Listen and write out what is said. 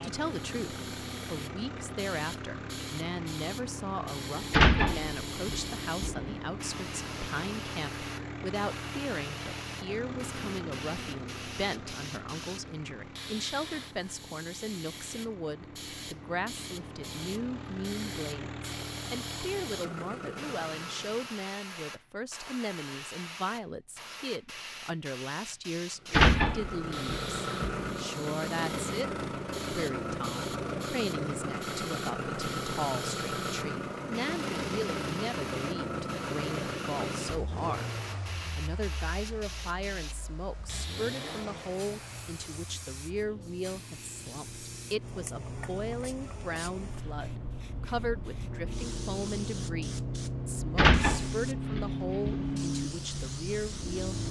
To tell the truth, for weeks thereafter, Nan never saw a rough-looking man approach the house on the outskirts of Pine Camp without fearing that here was coming a ruffian bent on her uncle's injury. In sheltered fence corners and nooks in the wood, the grass lifted new green blades, and queer little Margaret Llewellyn showed Nan where the first anemones and violets hid under last year's drifted leaves. "Sure that's it?" queried Tom, craning his neck to look up into the tall, straight tree. Nan had really never believed that rain could fall so hard. Another geyser of fire and smoke spurted from the hole into which the rear wheel had slumped. It was a boiling brown flood, covered with drifting foam and debris. Smoke spurted from the hole into which the rear wheel